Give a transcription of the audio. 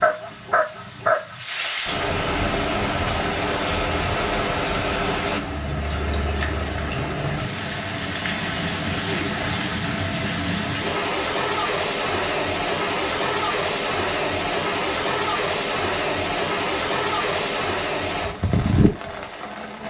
(no speech)